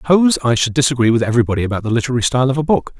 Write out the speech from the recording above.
Suppose I should disagree with everybody about the literary style of a book.